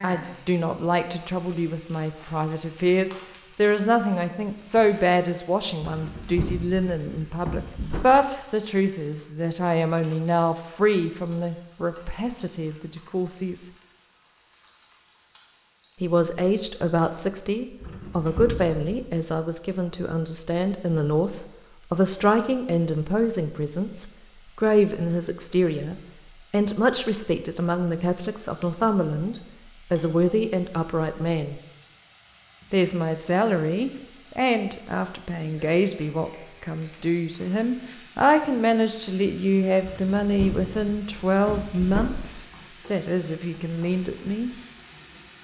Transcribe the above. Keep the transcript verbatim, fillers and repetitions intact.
I do not like to trouble you with my private affairs. There is nothing I think so bad as washing one's dirty linen in public. But the truth is that I am only now free from the rapacity of the de Courcys. He was aged about sixty, of a good family, as I was given to understand in the north, of a striking and imposing presence, grave in his exterior, and much respected among the Catholics of Northumberland as a worthy and upright man. There's my salary, and after paying Gaesby what comes due to him, I can manage to let you have the money within twelve months. That is, if you can lend it me.